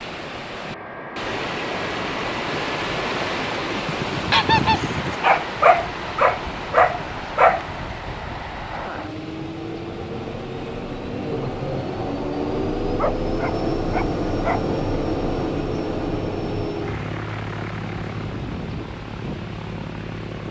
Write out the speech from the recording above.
(no speech)